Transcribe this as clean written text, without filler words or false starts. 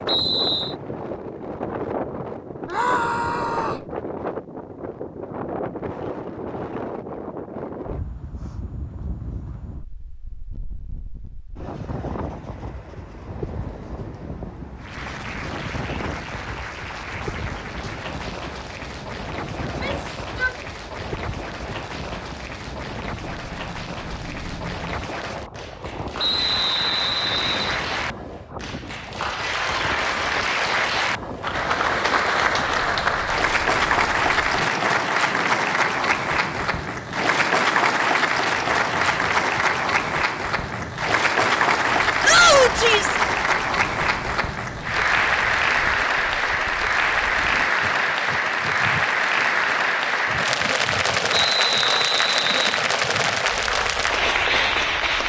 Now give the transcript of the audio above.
(no speech)